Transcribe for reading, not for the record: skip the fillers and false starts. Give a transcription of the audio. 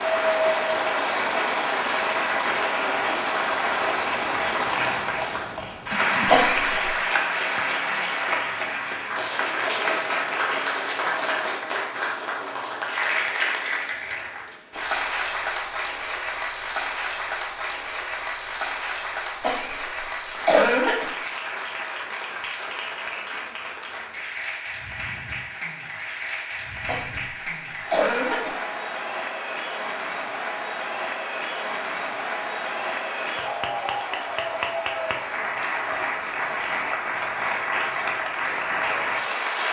(no speech)